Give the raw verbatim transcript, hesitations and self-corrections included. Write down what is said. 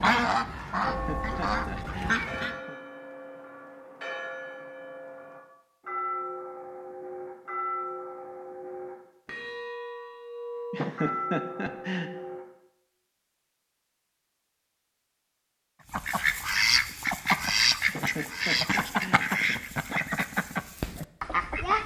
(no speech)